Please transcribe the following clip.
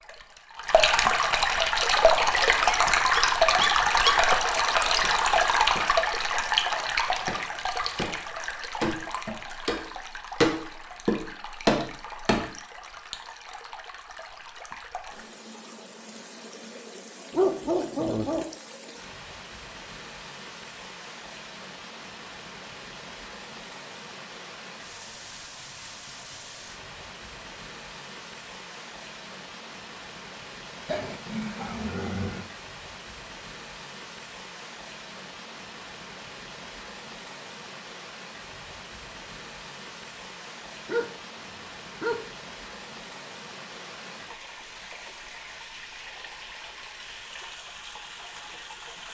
(no speech)